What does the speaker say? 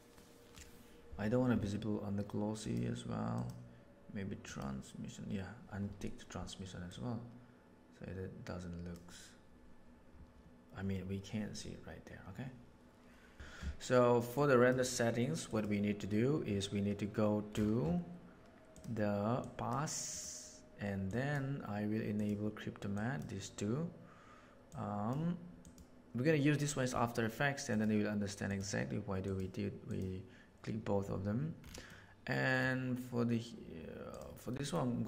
I don't want it visible on the glossy as well. Maybe transmission, yeah, untick the transmission as well, so it doesn't look, I mean, we can't see it right there. Okay, so for the render settings, what we need to do is we need to go to the pass, and then I will enable Cryptomatte, these two. We're gonna use this one as After Effects, and then you will understand exactly why do we click both of them. And for this one, I'm